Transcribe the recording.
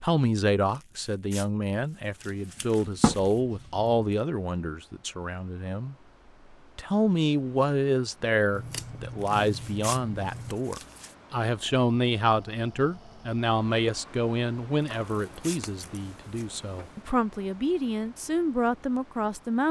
"Tell me, Zadok," said the young man, after he had filled his soul with all the other wonders that surrounded him, "tell me what is there that lies beyond that door?" "I have shown thee how to enter, and thou mayest go in whenever it pleases thee to do so." Promptly obedient soon brought them across the mountain